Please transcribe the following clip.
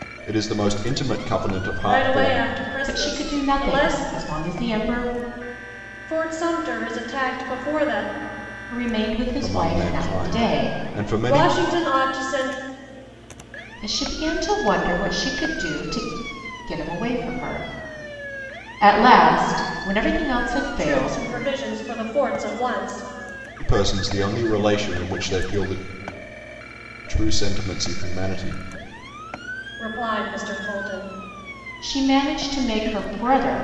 It is the most intimate covenant apart from. Right away after Christmas. But she could do nothing as long as the Emperor. Fort Sumter is attacked before that. Remained with his wife that day. And for many. Washington ought to send. And she began to wonder what she could do to get him away from her. At last, when everything else had failed. Troops and provisions for the forts at once. The person's the only relation in which they feel the true sentiments of humanity. Replied Mr. Fulton. She managed to make her brother